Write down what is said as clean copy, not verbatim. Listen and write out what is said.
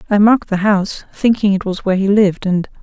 I marked the house, thinking it was where he lived, and